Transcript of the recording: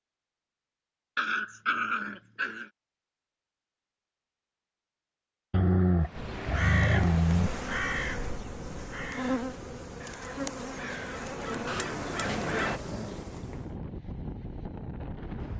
(no speech)